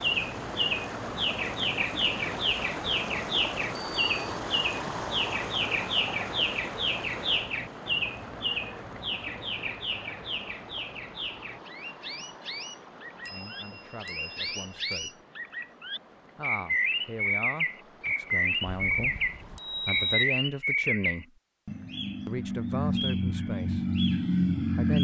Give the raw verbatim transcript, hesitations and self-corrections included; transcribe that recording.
And the travellers at one stroke. "Ah, here we are," exclaimed my uncle, "at the very end of the chimney." We reached a vast open space. I then